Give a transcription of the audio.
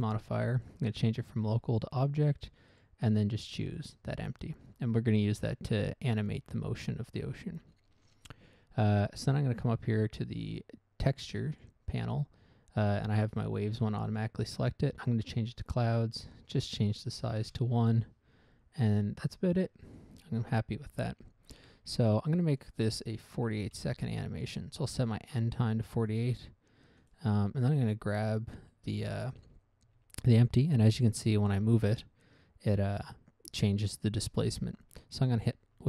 modifier. I'm going to change it from local to object, and then just choose that empty. And we're going to use that to animate the motion of the ocean. So then I'm going to come up here to the texture panel, and I have my waves one automatically selected. I'm going to change it to clouds, just change the size to 1, and that's about it. I'm happy with that. So I'm going to make this a 48-second animation. So I'll set my end time to 48, and then I'm going to grab the empty, and as you can see, when I move it, it changes the displacement. So I'm going to hit